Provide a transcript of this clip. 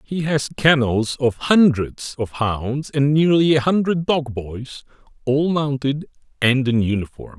He has kennels of hundreds of hounds and nearly 100 dog boys, all mounted and in uniform.